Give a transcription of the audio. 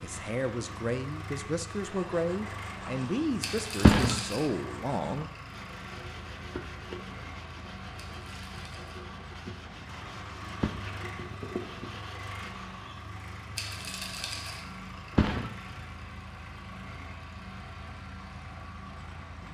His hair was gray, his whiskers were gray, and these whiskers were so long.